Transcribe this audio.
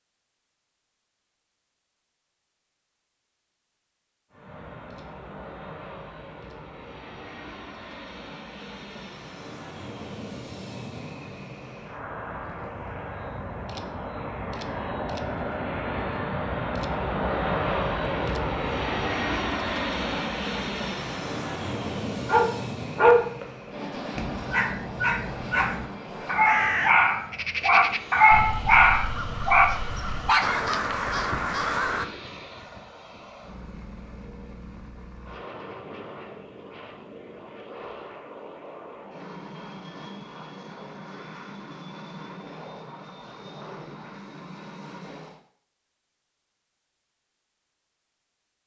(no speech)